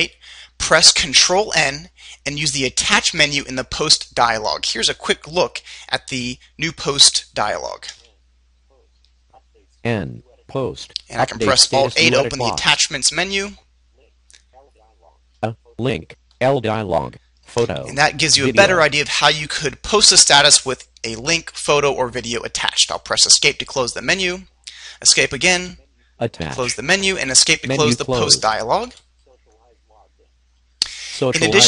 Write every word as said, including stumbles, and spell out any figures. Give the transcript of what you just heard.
press Control N, and use the Attach menu in the Post dialog. Here's a quick look at the new Post dialog. N, Post. And I can press Alt A to open the Attachments menu. Uh, link, L dialog, photo. And that gives you video. a better idea of how you could post a status with a link, photo, or video attached. I'll press Escape to close the menu. Escape again. Attach. Close the menu, and Escape to menu close the closed. Post dialog. In addition